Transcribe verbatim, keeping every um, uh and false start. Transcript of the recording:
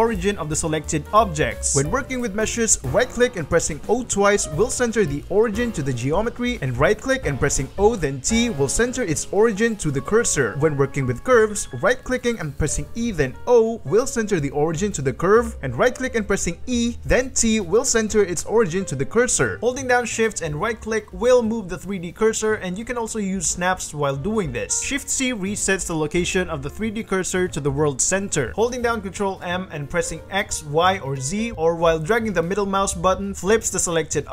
origin of the selected objects. When working with meshes, right-click and pressing O twice will center the origin to the geometry, and right-click and pressing O then T will center its origin to the cursor. When working with curves, right-clicking and pressing E then O will center the origin to the curve, and right-click and pressing E then T will center its origin to the cursor. Holding down Shift and right-click will move the three D cursor, and you can also use snaps while doing this. Shift C resets the location of the three D cursor to the world center. Holding down Control M and pressing X, Y, or Z, or while dragging the middle mouse button flips the selected